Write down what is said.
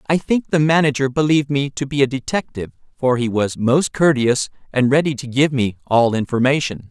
I think the manager believed me to be a detective, for he was most courteous and ready to give me all information.